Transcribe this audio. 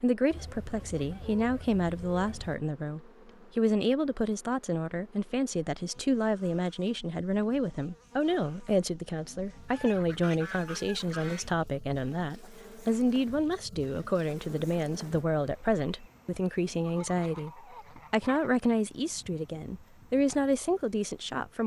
In the greatest perplexity, he now came out of the last heart in the row. He was unable to put his thoughts in order, and fancied that his too lively imagination had run away with him. "Oh no," answered the counsellor, "I can only join in conversations on this topic and on that, as indeed one must do according to the demands of the world at present, with increasing anxiety. I cannot recognize East Street again. There is not a single decent shop from